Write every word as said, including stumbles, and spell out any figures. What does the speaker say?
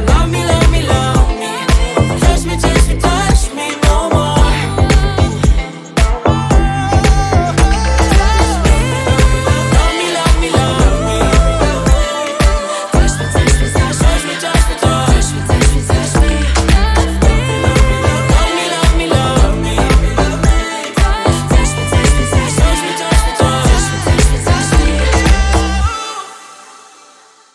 Love me, love me, love me. Touch me, touch me, touch me no more. Love me, love me, love me. Touch me, touch me, touch me, touch me, touch me, touch me, touch me. Love me, love me, love me. Touch me, touch me, touch me, touch me, touch me, touch me, touch me, touch me.